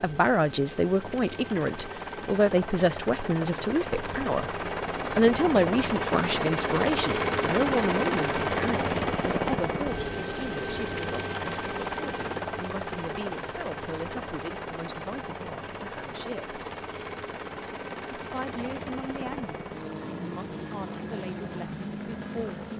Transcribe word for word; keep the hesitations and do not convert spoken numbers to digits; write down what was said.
of barrages they were quite ignorant, although they possessed weapons of terrific power. And until my recent flash of inspiration, no one among them, apparently, had ever thought of the scheme of shooting a rocket and letting the beam itself hurl it upward into the most vital part of the ham ship. Despite years among the Ants, he must answer the lady's letter before he